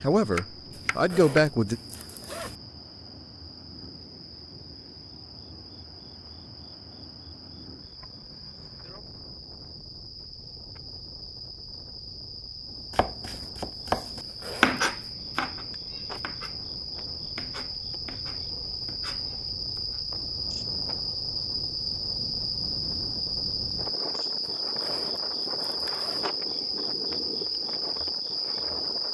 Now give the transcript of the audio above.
However, I'd go back with the...